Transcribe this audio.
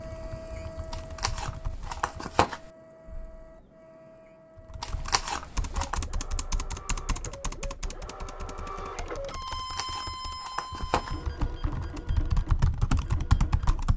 (no speech)